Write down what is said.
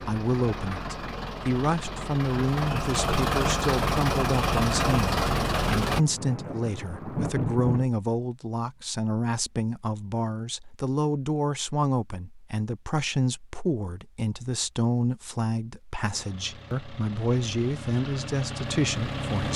I will open it." He rushed from the room with his paper still crumpled up in his hand. An instant later, with a groaning of old locks and a rasping of bars, the low door swung open, and the Prussians poured into the stone-flagged passage. My boy's youth and his destitution, for his